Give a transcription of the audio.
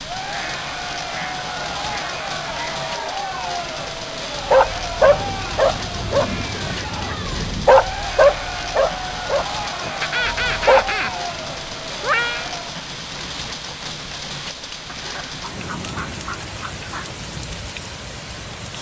(no speech)